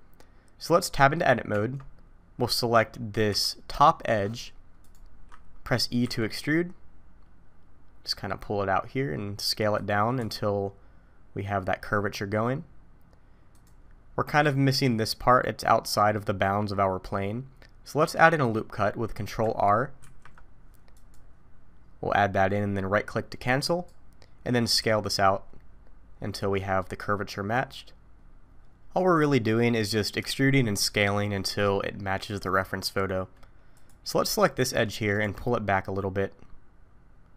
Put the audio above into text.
So let's tab into edit mode. We'll select this top edge, press E to extrude, just kind of pull it out here and scale it down until we have that curvature going. We're kind of missing this part, it's outside of the bounds of our plane. So let's add in a loop cut with Control R. We'll add that in and then right click to cancel, and then scale this out until we have the curvature matched. All we're really doing is just extruding and scaling until it matches the reference photo. So let's select this edge here and pull it back a little bit.